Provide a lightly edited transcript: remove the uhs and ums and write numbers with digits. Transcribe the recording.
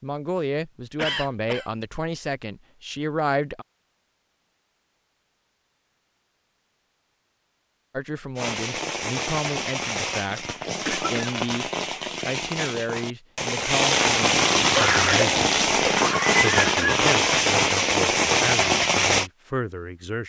Mongolia was due at Bombay on the 22nd. She arrived on departure from London, and he calmly entered the fact in the itineraries in the column of further exertion.